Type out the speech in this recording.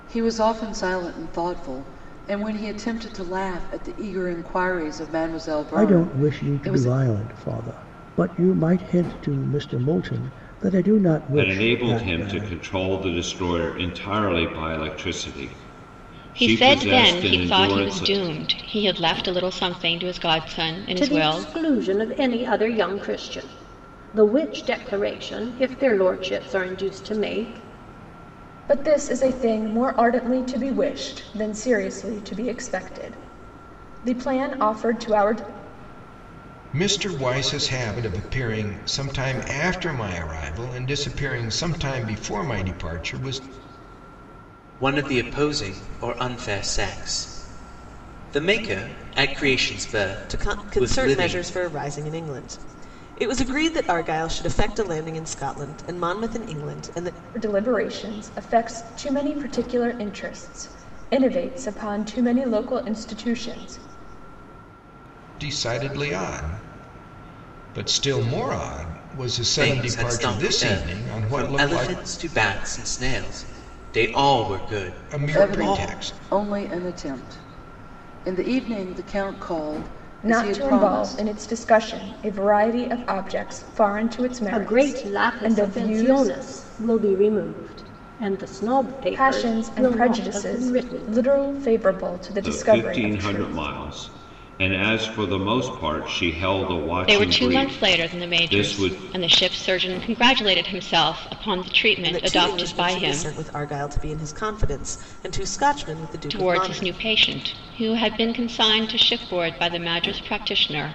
He was often silent and thoughtful, and when he attempted to laugh at the eager inquiries of Mademoiselle Byrne... I don't wish you to be violent, Father, but you might hint to Mr. Moulton that I do not wish... That enabled him to control the destroyer entirely by electricity. He said then he thought he was doomed. He had left a little something to his godson in his will. To the exclusion of any other young Christian. The which declaration, if their lordships are induced to make... But this is a thing more ardently to be wished than seriously to be expected. The plan offered to our... Mr. Weiss's habit of appearing sometime after my arrival and disappearing sometime before my departure was... one of the opposing or unfair sex. The Maker, at creation's birth, to concert measures for a rising in England. It was agreed that Argyle should effect a landing in Scotland, and Monmouth in England, and that deliberations affects too many particular interests, innovates upon too many local institutions. Decidedly odd. But still more odd was the sudden departure this evening on what looked like... elephants to bats and snails. They all were good. A mere pretext. Only an attempt. In the evening the Count called, not to involve in its discussion a variety of objects foreign to its merits. A great lapis of views will be removed, and the snob papers, passions and prejudices, literal favorable to the discovery 1,500 miles. And as for the most part, she held a watching brief. They were 2 months later than the Majors, and the ship's surgeon congratulated himself upon the treatment adopted by him sent with Argyle to be in his confidence, and 2 Scotchmen with the Duke towards his new patient, who had been consigned to shipboard by the Madras practitioner